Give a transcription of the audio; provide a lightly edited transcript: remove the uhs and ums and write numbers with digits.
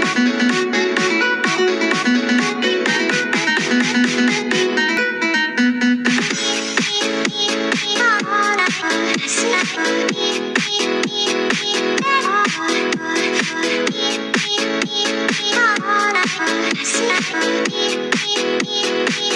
(no speech)